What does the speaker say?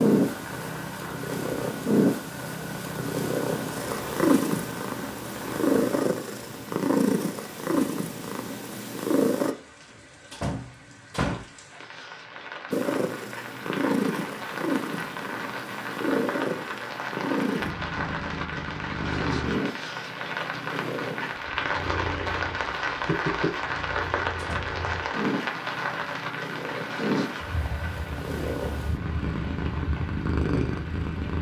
(no speech)